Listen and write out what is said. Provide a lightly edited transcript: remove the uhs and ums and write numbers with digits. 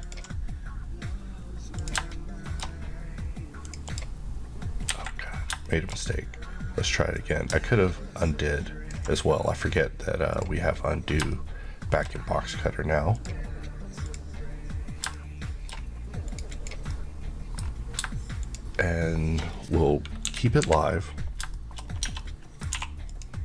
Oh god, made a mistake. Let's try it again. I could have undid as well. I forget that we have undo back in Box Cutter now. And we'll keep it live.